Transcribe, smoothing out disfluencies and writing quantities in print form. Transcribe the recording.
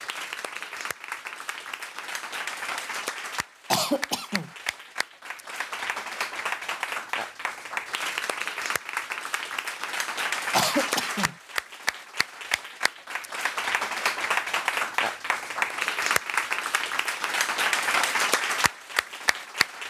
(no speech)